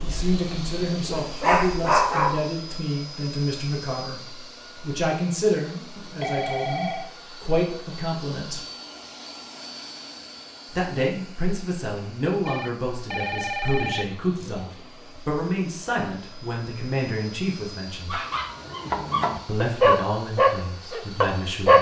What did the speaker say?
He seemed to consider himself hardly less indebted to me than to Mr. Micawber, which I consider, as I told him, quite a compliment. That day, Prince Vasily no longer boasted of his protege Kutuzov, but remained silent when the commander-in-chief was mentioned. Left it all in flames, replied Michoud.